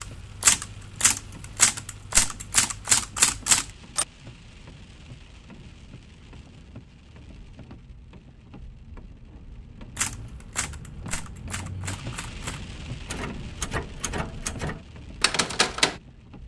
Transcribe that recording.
(no speech)